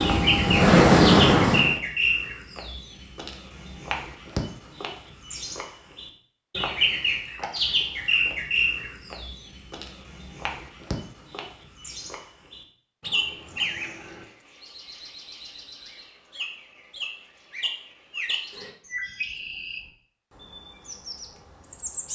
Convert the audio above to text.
(no speech)